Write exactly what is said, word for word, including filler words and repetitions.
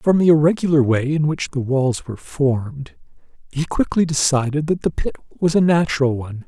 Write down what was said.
From the irregular way in which the walls were formed, he quickly decided that the pit was a natural one,